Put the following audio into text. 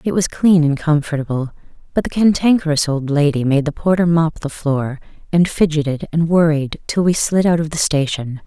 It was clean and comfortable, but the cantankerous old lady made the porter mop the floor and fidgeted and worried till we slid out of the station.